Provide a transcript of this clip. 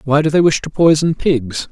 Why do they wish to poison pigs?